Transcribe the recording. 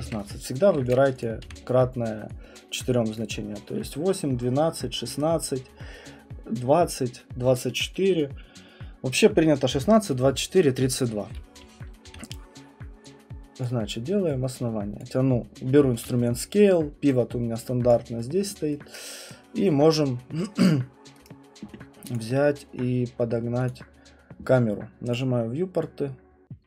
16. Всегда выбирайте кратное 4 значения. То есть 8, 12, 16, 20, 24. Вообще принято 16, 24, 32. Значит, делаем основание. Тяну, беру инструмент Scale. Pivot у меня стандартно здесь стоит. И можем взять и подогнать камеру. Нажимаю Viewport.